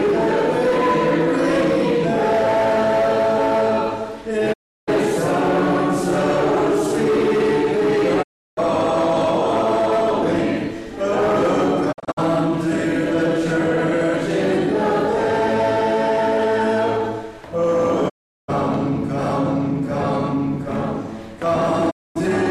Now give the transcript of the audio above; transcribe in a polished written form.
(no speech)